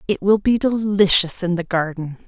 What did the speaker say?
It will be delicious in the garden.